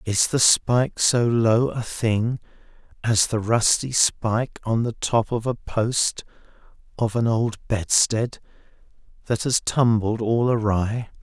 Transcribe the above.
Is the spike so low a thing as the rusty spike on the top of a post of an old bedstead that has tumbled all awry?